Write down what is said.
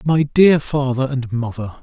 My dear father and mother,